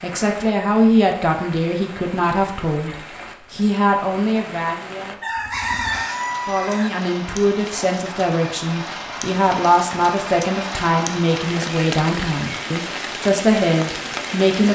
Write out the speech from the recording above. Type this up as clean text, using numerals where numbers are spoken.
Exactly how he had gotten there he could not have told. He had only a vague, following an intuitive sense of direction. He had lost not a second of time in making his way downtown. Just ahead, making